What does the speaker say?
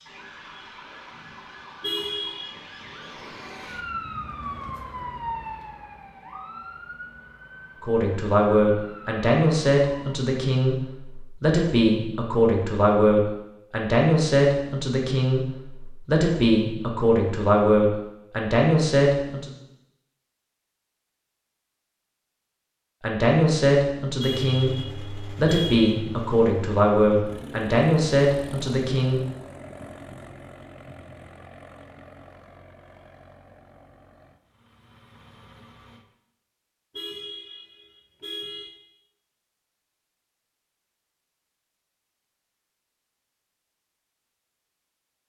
According to thy word. And Daniel said unto the king, Let it be according to thy word. And Daniel said unto the king, Let it be according to thy word. And Daniel said unto the king, Let it be according to thy word. And Daniel said unto the king,